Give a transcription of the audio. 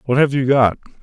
What have you got?